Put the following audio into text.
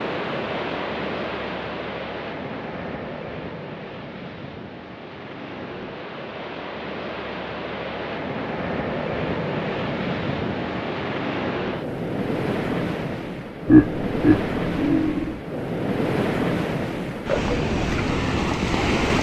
(no speech)